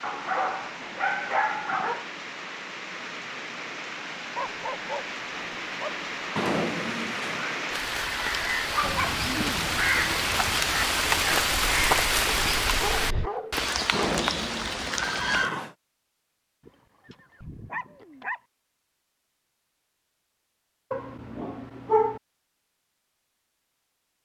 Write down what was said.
(no speech)